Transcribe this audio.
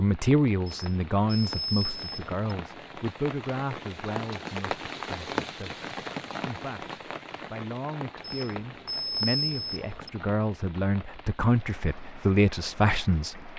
materials in the gowns of most of the girls would photograph as well as the most expensive silk. In fact, by long experience, many of the extra girls had learned to counterfeit the latest fashions